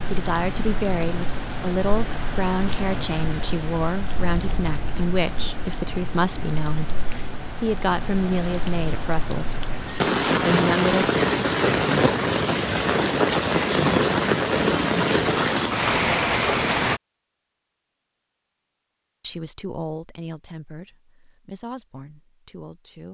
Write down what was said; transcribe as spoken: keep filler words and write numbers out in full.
He desired to be buried with a little brown hair chain which he wore round his neck, and which, if the truth must be known, he had got from Amelia's maid at Brussels, when the young widow she was too old and ill-tempered, Miss Osborne too old too.